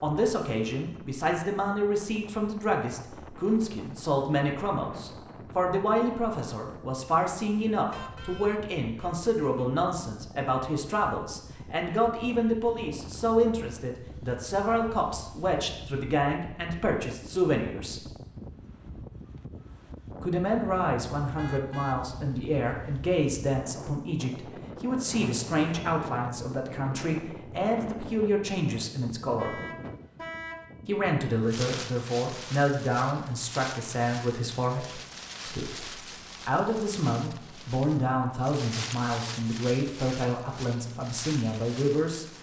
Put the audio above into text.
On this occasion, besides the money received from the druggist, Coonskin sold many chromos, for the wily professor was far-seeing enough to work in considerable nonsense about his travels and got even the police so interested that several cops wedged through the gang and purchased souvenirs. Could a man rise 100 miles in the air and gaze thence upon Egypt, he would see the strange outlines of that country and the peculiar changes in its color. He ran to the litter, therefore, knelt down and struck the sand with his forehead. Out of this mud, borne down thousands of miles from the great fertile uplands of Abyssinia by rivers,